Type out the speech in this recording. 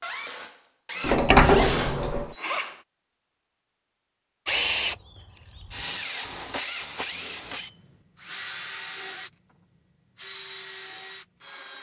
(no speech)